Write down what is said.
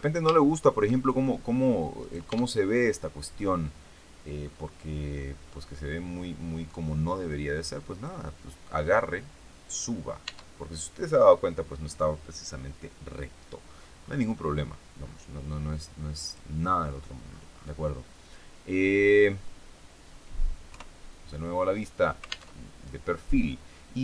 repente no le gusta, por ejemplo, cómo se ve esta cuestión, porque pues que se ve muy como no debería de ser, pues nada, pues agarre, suba, porque si usted se ha dado cuenta, pues no estaba precisamente recto. No hay ningún problema, vamos, no es nada del otro mundo, ¿de acuerdo? De nuevo a la vista de perfil.